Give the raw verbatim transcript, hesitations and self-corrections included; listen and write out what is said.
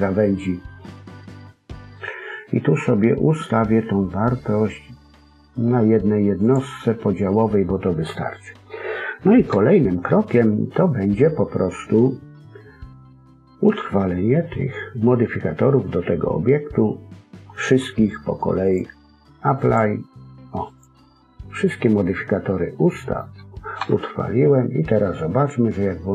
gałęzi. I tu sobie ustawię tą wartość na jednej jednostce podziałowej, bo to wystarczy. No i kolejnym krokiem to będzie po prostu utrwalenie tych modyfikatorów do tego obiektu, wszystkich po kolei. Apply. O, wszystkie modyfikatory ustaw utrwaliłem i teraz zobaczmy, że jak